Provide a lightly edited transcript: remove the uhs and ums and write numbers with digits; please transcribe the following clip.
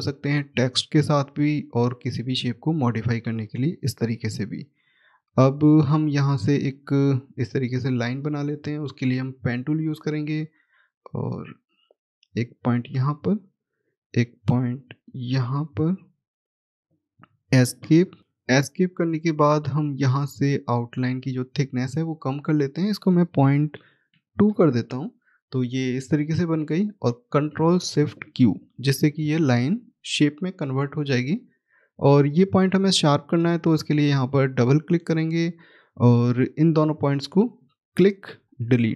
सकते हैं टेक्स्ट के साथ भी और किसी भी शेप को मॉडिफाई करने के लिए इस तरीके से भी। अब हम यहाँ से एक इस तरीके से लाइन बना लेते हैं। उसके लिए हम पेन टूल यूज़ करेंगे और एक पॉइंट यहाँ पर, एक पॉइंट यहाँ पर, एस्केप करने के बाद हम यहाँ से आउटलाइन की जो थिकनेस है वो कम कर लेते हैं। इसको मैं 0.2 कर देता हूँ, तो ये इस तरीके से बन गई। और Ctrl+Shift+Q जिससे कि ये लाइन शेप में कन्वर्ट हो जाएगी। और ये पॉइंट हमें शार्प करना है, तो इसके लिए यहाँ पर डबल क्लिक करेंगे और इन दोनों पॉइंट्स को क्लिक डिलीट